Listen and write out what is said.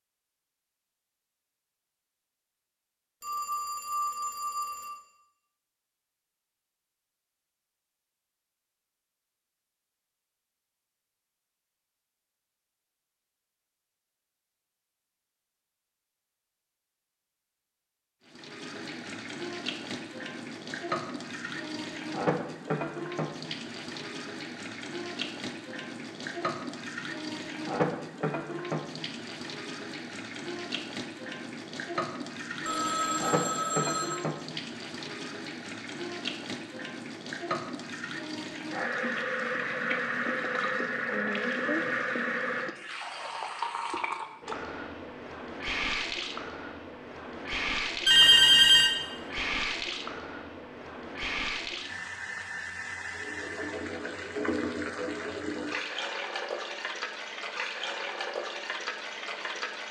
(no speech)